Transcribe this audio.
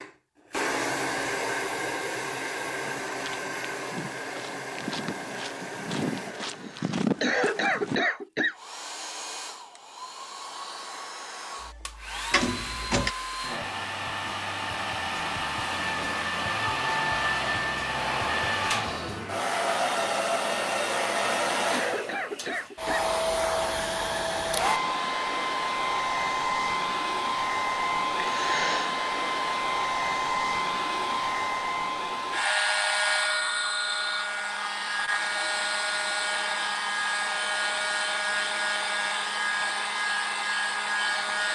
(no speech)